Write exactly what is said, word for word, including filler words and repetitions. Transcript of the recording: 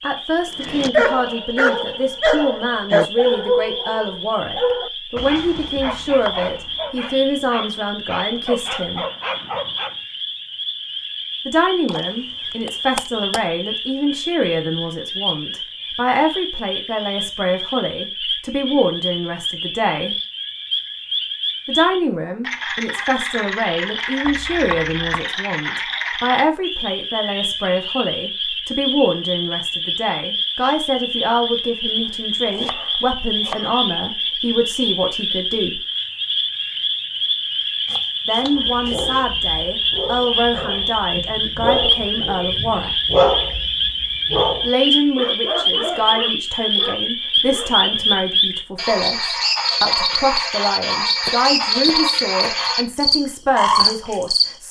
At first the king could hardly believe that this poor man was really the great Earl of Warwick, but when he became sure of it, he threw his arms round Guy and kissed him. The dining room, in its festal array, looked even cheerier than was its wont. By every plate there lay a spray of holly, to be worn during the rest of the day. The dining room, in its festal array, looked even cheerier than was its wont. By every plate there lay a spray of holly, to be worn during the rest of the day. Guy said if the Earl would give him meat and drink, weapons and armour, he would see what he could do. Then, one sad day, Earl Rohan died, and Guy became Earl of Warwick. Laden with riches, Guy reached home again, this time to marry the beautiful Phyllis. About to crush the lion, Guy drew his sword, and setting spurs to his horse,